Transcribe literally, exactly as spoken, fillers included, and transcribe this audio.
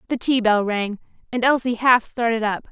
The tea bell rang, and Elsie half started up.